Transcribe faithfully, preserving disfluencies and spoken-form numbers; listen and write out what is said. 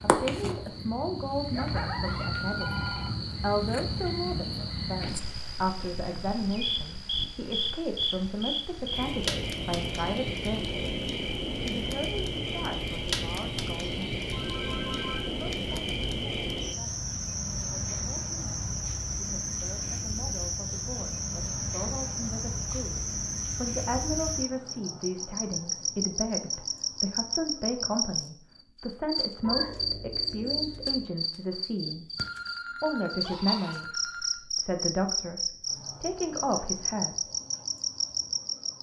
Obtaining a small gold medal from the academy, although still nervous that, after the examination, he escaped from the midst of the candidates by a private strength. He determined to start from the large gold When the Admiralty received these tidings, it begged the Hudson's Bay Company to send its most experienced agents to the scene. "Honor to his memory," said the doctor, taking off his hat.